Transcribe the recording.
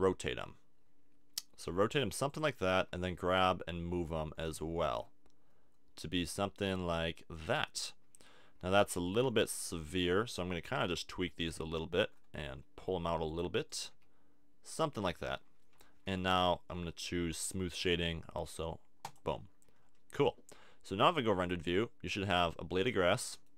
rotate them. So rotate them something like that, and then grab and move them as well to be something like that. Now that's a little bit severe, so I'm going to kind of just tweak these a little bit and pull them out a little bit. Something like that. And now I'm going to choose smooth shading also. Boom. Cool. So now if I go rendered view, you should have a blade of grass,